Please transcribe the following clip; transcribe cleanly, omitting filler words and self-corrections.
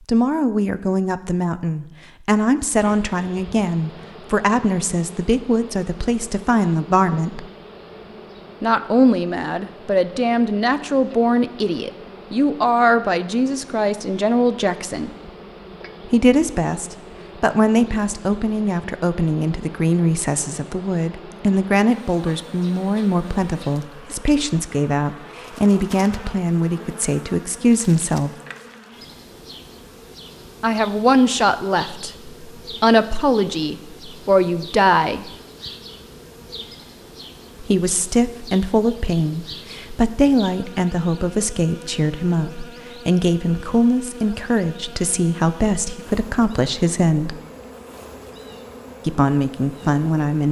Tomorrow we are going up the mountain, and I'm set on trying again, for Abner says the big woods are the place to find the varmint. Not only mad, but a damned natural-born idiot. You are, by Jesus Christ and General Jackson. He did his best, but when they passed opening after opening into the green recesses of the wood, and the granite boulders grew more and more plentiful, his patience gave out, and he began to plan what he could say to excuse himself. I have one shot left. An apology, or you die. He was stiff and full of pain, but daylight and the hope of escape cheered him up, and gave him coolness and courage to see how best he could accomplish his end. Keep on making fun when I'm in